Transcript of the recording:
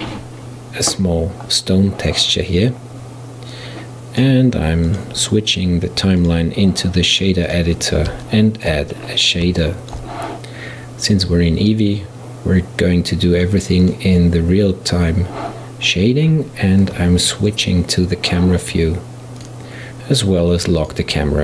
a small stone texture here, and I'm switching the timeline into the shader editor and add a shader. Since we're in Eevee, we're going to do everything in the real-time shading, and I'm switching to the camera view as well as lock the camera.